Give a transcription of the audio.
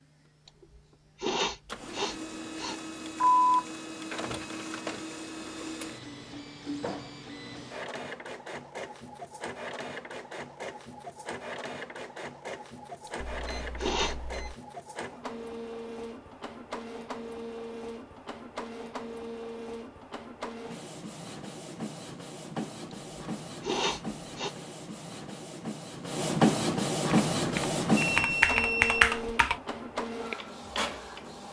(no speech)